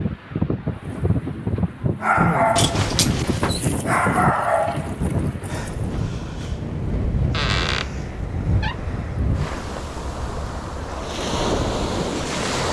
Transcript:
(no speech)